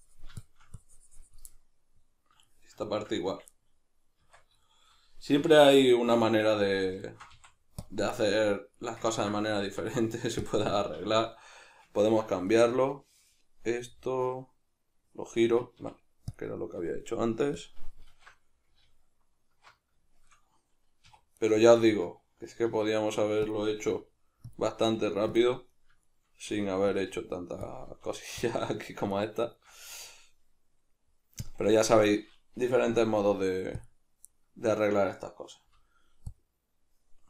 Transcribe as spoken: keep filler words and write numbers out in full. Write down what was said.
Esta parte igual. Siempre hay una manera de, de hacer las cosas de manera diferente. Se puede arreglar. Podemos cambiarlo. Esto lo giro. Vale, que era lo que había hecho antes. Pero ya os digo, que es que podíamos haberlo hecho bastante rápido. Sin haber hecho tantas cosillas aquí como esta. Pero ya sabéis, diferentes modos de, de arreglar estas cosas.